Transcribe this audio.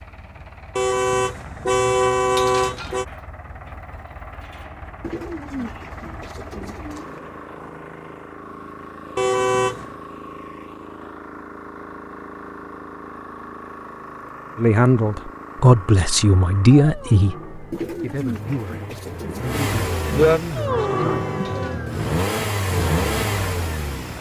Handled. God bless you, my dear E. If ever you were anything, then